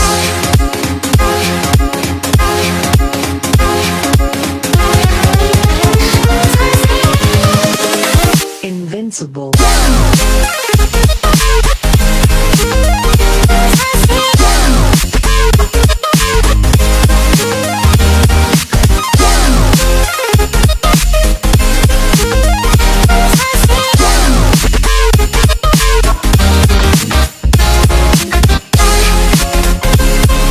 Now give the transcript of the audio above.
Invincible.